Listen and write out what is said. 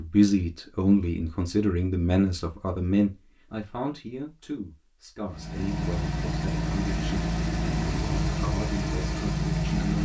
busied only in considering the manners of other men, I found here, too, scarce any ground for self-conviction, and only a hardy self-contradiction among